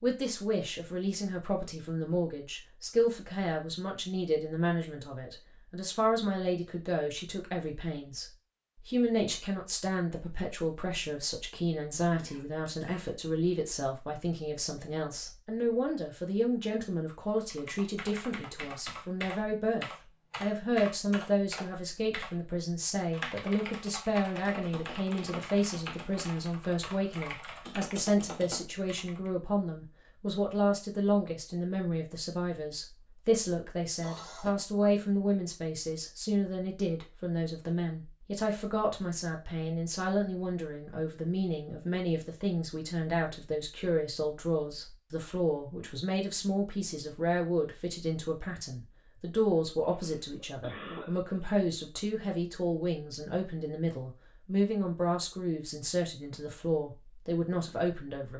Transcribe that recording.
With this wish of releasing her property from the mortgage, skilful care was much needed in the management of it, and as far as my lady could go, she took every pains. Human nature cannot stand the perpetual pressure of such keen anxiety without an effort to relieve itself by thinking of something else; and no wonder, for the young gentlemen of quality are treated differently to us from their very birth. I have heard some of those who have escaped from the prisons say, that the look of despair and agony that came into the faces of the prisoners on first awakening, as the sense of their situation grew upon them, was what lasted the longest in the memory of the survivors. This look, they said, passed away from the women's faces sooner than it did from those of the men. Yet I forgot my sad pain in silently wondering over the meaning of many of the things we turned out of those curious old drawers. The floor, which was made of small pieces of rare wood fitted into a pattern. The doors were opposite to each other, and were composed of 2 heavy tall wings and opened in the middle, moving on brass grooves inserted into the floor. They would not have opened over a